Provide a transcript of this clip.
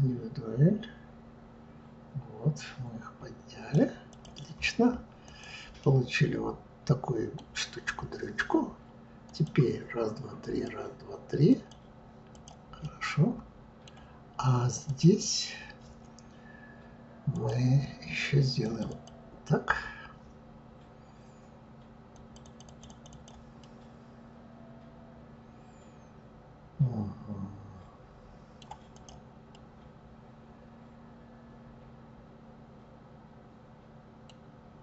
New дуэль. Вот, мы их подняли. Отлично. Получили вот такую штучку-дрючку. Теперь раз, два, три, раз, два, три. Хорошо. А здесь мы еще сделаем так.